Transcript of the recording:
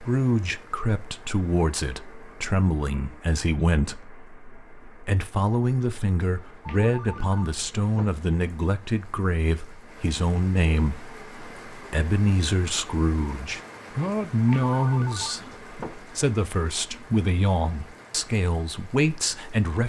Rouge crept towards it, trembling as he went, and following the finger, read upon the stone of the neglected grave his own name, Ebenezer Scrooge. "God knows," said the first with a yawn. Scales, weights, and